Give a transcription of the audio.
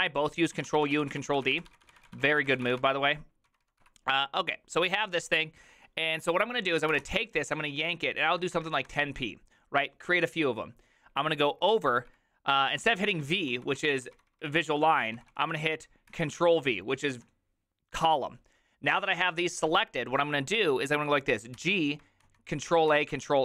I both use Control U and Control D. Very good move, by the way. Okay, so we have this thing. And so what I'm going to do is I'm going to take this, I'm going to yank it, and I'll do something like 10p, right? Create a few of them. I'm going to go over, instead of hitting V, which is visual line, I'm going to hit Control V, which is column. Now that I have these selected, what I'm going to do is I'm going to go like this, G, Control A, Control